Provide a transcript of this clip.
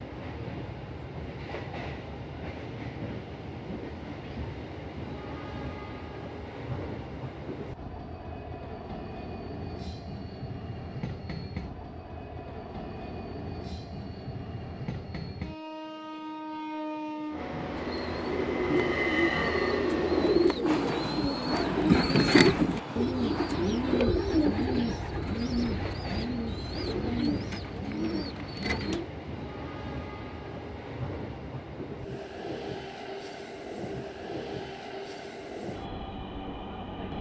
(no speech)